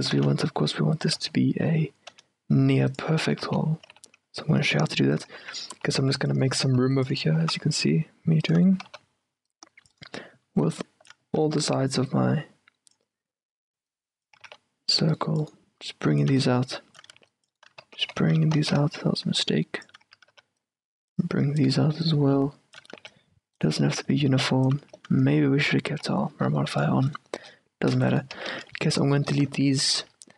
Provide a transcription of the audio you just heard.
we want, of course, we want this to be a near perfect hole. So I'm going to show you how to do that, because I'm just going to make some room over here, as you can see me doing, with all the sides of my circle. Just bringing these out. That was a mistake. Bring these out as well. Doesn't have to be uniform. Maybe we should have kept our mirror modifier on. Doesn't matter. Okay, so I'm going to delete these